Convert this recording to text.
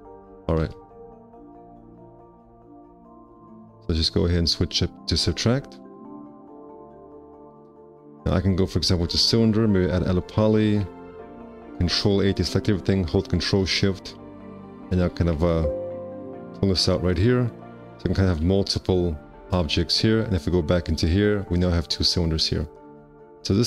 Alright. So just go ahead and switch it to subtract. Now I can go, for example, to cylinder, maybe add poly, Control A to select everything, hold Control Shift, and now kind of pull this out right here. So I can kind of have multiple objects here, and if we go back into here, we now have 2 cylinders here. So this